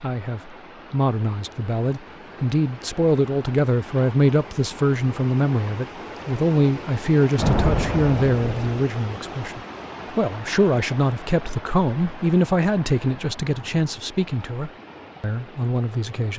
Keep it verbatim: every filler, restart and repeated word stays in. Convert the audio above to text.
I have modernized the ballad, indeed spoiled it altogether, for I have made up this version from the memory of it, with only, I fear, just a touch here and there of the original expression. Well, I'm sure I should not have kept the comb, even if I had taken it just to get a chance of speaking to her on one of these occasions.